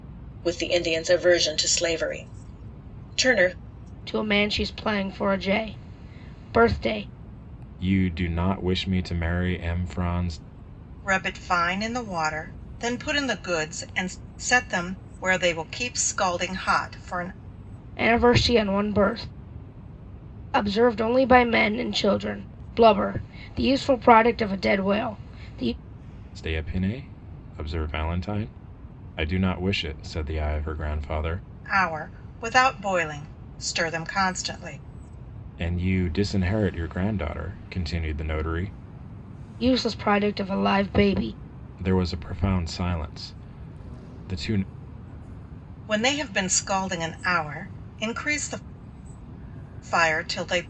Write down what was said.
with the Indian's aversion to slavery. Turner. To a man she's playing for a J. Birthday. You do not wish me to marry M. Franz? Rub it fine in the water, then put in the goods and set them where they will keep scalding hot for an anniversary on one birth. Observed only by men and children. Blubber. The useful product of a dead whale. Stay a pinay? Observed Valentine. I do not wish it, said the eye of her grandfather. Hour. Without boiling. Stir them constantly. And you disinherit your granddaughter, continued the notary. Useless product of a live baby. There was a profound silence. The two... When they have been scalding an hour, increase the fire till they